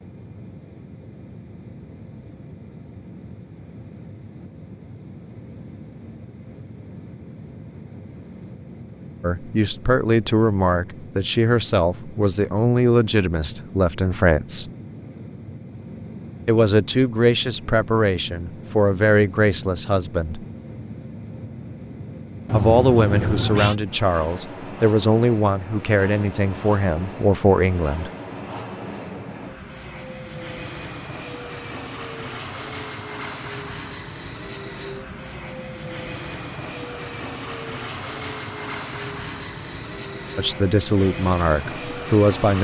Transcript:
Used partly to remark that she herself was the only legitimist left in France. It was a too gracious preparation for a very graceless husband. Of all the women who surrounded Charles, there was only one who cared anything for him or for England. The dissolute monarch, who was by